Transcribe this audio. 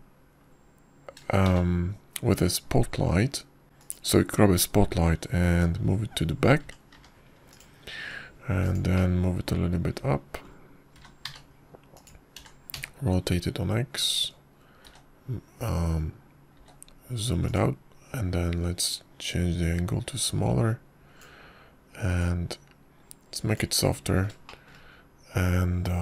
with a spotlight. So grab a spotlight and move it to the back, and then move it a little bit up, rotate it on X, zoom it out, and then let's change the angle to smaller, and let's make it softer, and